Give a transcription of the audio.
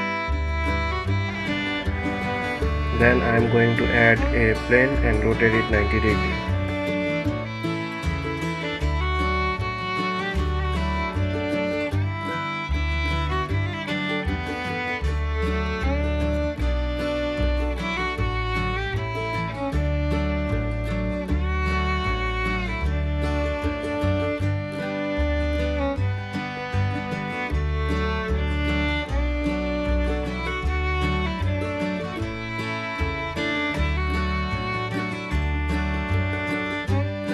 Then I am going to add a plane and rotate it 90 degrees.